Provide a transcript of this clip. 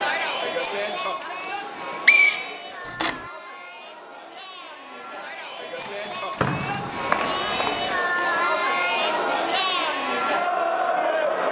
(no speech)